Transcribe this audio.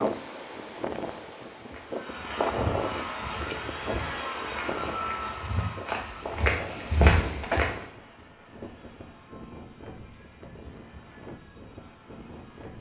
(no speech)